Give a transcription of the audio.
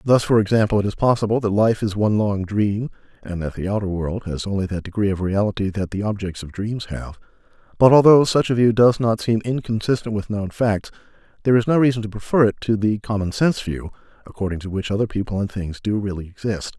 Thus, for example, it is possible that life is one long dream, and that the outer world has only that degree of reality that the objects of dreams have. But although such a view does not seem inconsistent with known facts, there is no reason to prefer it to the common sense view, according to which other people and things do really exist.